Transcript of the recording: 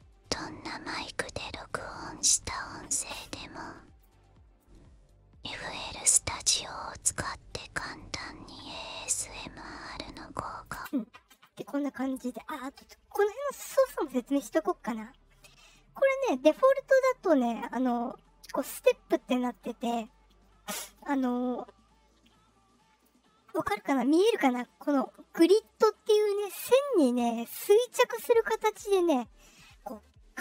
どんなマイクで録音した音声でも FL スタジオを使って簡単に ASMR の効果でこんな感じで、この辺の操作も説明しとこっかな。これね、デフォルトだとね、こうステップってなってて、わかるかな？見えるかな？このグリッドっていうね、線にね、垂着する形でね、